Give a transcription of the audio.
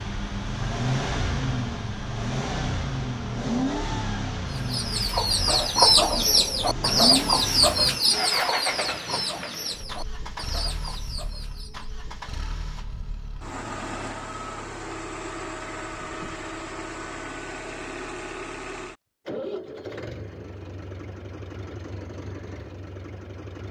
(no speech)